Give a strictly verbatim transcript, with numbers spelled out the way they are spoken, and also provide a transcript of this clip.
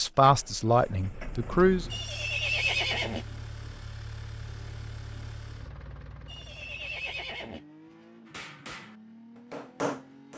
As fast as lightning, the crews